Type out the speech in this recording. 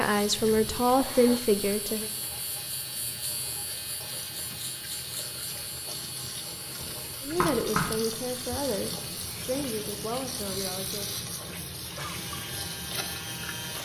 eyes from her tall, thin figure to her. I knew that it was from care for others, strangers as well as her own relatives.